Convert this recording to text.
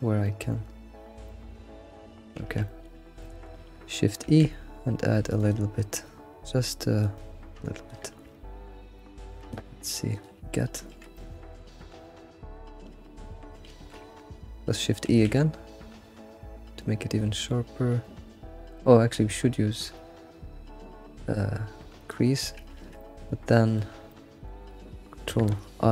where I can. Okay. Shift E and add a little bit. Just a little bit. Let's see. Get. Let's Shift E again to make it even sharper. Oh, actually we should use crease, but then Control